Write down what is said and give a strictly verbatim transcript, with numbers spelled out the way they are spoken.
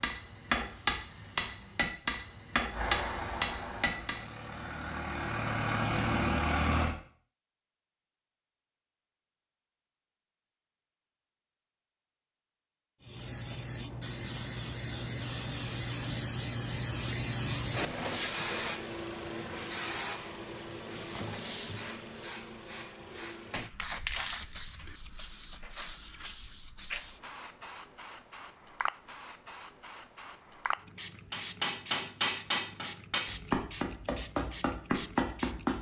(no speech)